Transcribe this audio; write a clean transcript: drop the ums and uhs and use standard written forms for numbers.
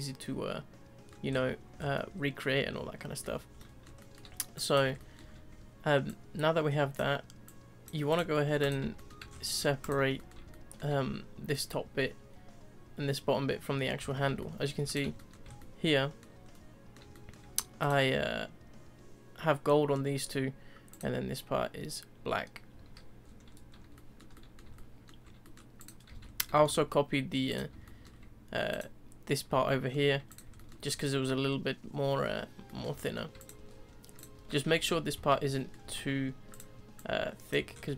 easy to you know, recreate and all that kind of stuff. So now that we have that, you want to go ahead and separate this top bit and this bottom bit from the actual handle. As you can see here, I have gold on these two, and then this part is black. I also copied the this part over here just because it was a little bit more thinner. Just make sure this part isn't too thick, because